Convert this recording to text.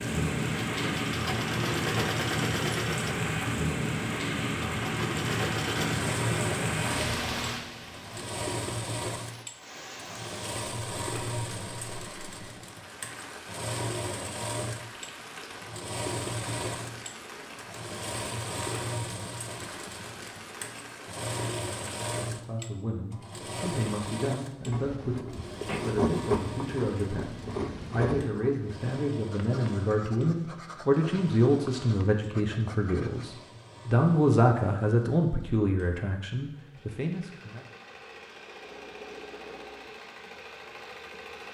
Faster wind, something must be done, and done quickly, for the future of Japan, either to raise the standards of the men in regard to women, or to change the old system of education for girls. Dango-zaka has its own peculiar attraction, the famous